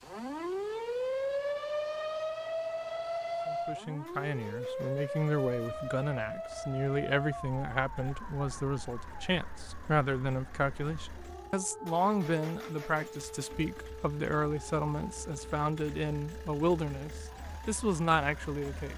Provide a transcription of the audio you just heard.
Pushing pioneers were making their way with gun and axe. Nearly everything that happened was the result of chance, rather than of calculation. It has long been the practice to speak of the early settlements as founded in a wilderness. This was not actually the case.